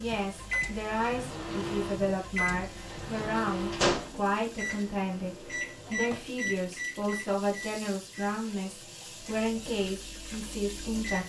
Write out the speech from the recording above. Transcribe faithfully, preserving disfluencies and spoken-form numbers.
Yes, their eyes, if you developed Mark, were round, quite contented. Their figures, also of a generous roundness, were encased in silk in jacket